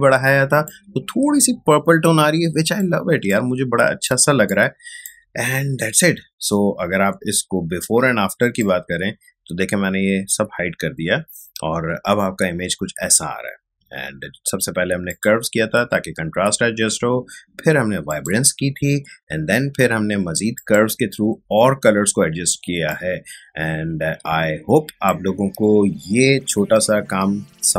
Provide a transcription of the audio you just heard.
बढ़ाया था, तो थोड़ी सी पर्पल टोन आ रही है, विच आई लव इट यार, मुझे बड़ा अच्छा सा लग रहा है। And that's it. सो अगर आप इसको बिफोर एंड आफ्टर की बात करें तो देखें मैंने ये सब हाइड कर दिया और अब आपका इमेज कुछ ऐसा आ रहा है। एंड सबसे पहले हमने कर्व्स किया था ताकि कंट्रास्ट एडजस्ट हो, फिर हमने वाइब्रेंस की थी, एंड देन फिर हमने मजीद कर्व्स के थ्रू और कलर्स को एडजस्ट किया है। एंड आई होप आप लोगों को ये छोटा सा काम